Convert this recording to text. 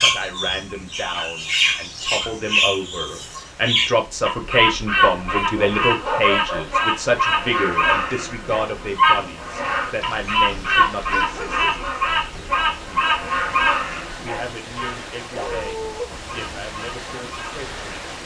but I ran them down and toppled them over and dropped suffocation bombs into their little cages with such vigor and disregard of their bodies that my men could not resist it. We have it new every day, yet I have never failed to take it.